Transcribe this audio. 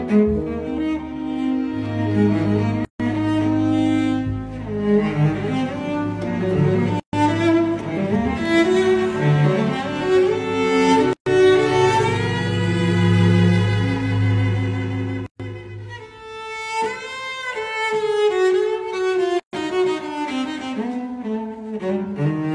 (no speech)